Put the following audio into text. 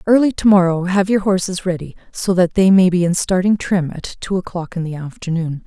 Early tomorrow, have your horses ready so that they may be in starting trim at 2 o'clock in the afternoon.